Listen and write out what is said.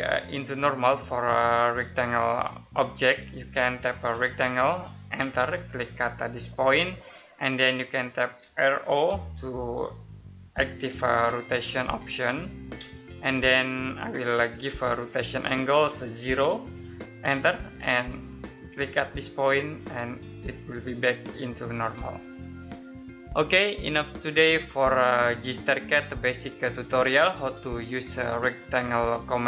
into normal for a rectangle object. You can tap a rectangle, enter, click cut at this point, and then you can tap arrow to active a rotation option. And then I will give a rotation angle 0, enter, and click at this point, and it will be back into normal. Okay, enough today for GStarCAD basic tutorial how to use rectangle command.